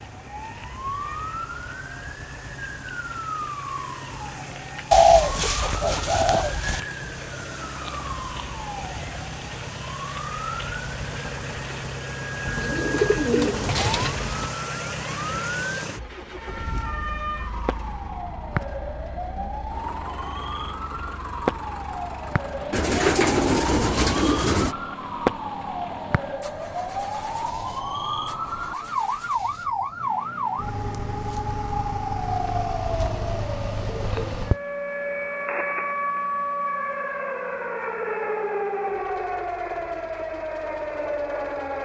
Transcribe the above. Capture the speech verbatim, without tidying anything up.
(no speech)